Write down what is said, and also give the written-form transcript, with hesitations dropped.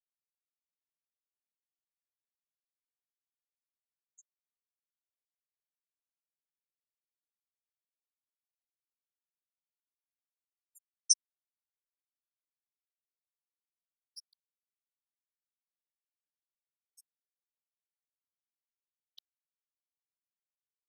(no speech)